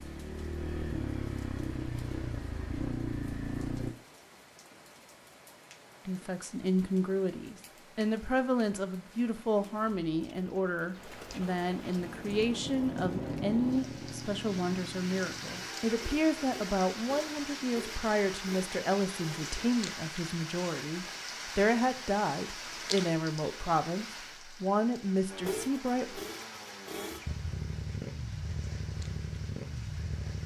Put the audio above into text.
Defects and incongruities, and the prevalence of a beautiful harmony and order than in the creation of any special wonders or miracles. It appears that about 100 years prior to Mr. Ellison's attainment of his majority, there had died, in a remote province, one Mr. Seabright.